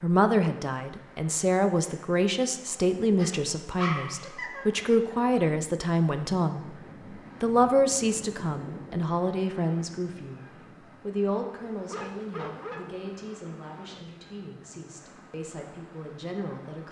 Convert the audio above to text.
Her mother had died, and Sarah was the gracious, stately mistress of Pinehurst, which grew quieter as the time went on. The lovers ceased to come, and holiday friends grew few. With the old colonel's ailing health, the gaieties and lavish entertaining ceased. Wayside people in general led a